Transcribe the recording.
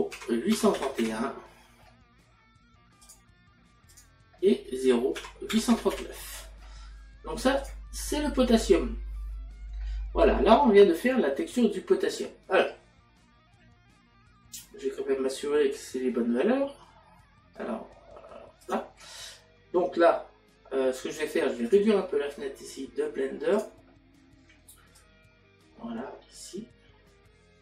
831 et 0,839. Donc ça, c'est le potassium. Voilà, là on vient de faire la texture du potassium. Alors, je vais quand même m'assurer que c'est les bonnes valeurs. Alors, là. Donc là, ce que je vais faire, je vais réduire un peu la fenêtre ici de Blender. Voilà, ici.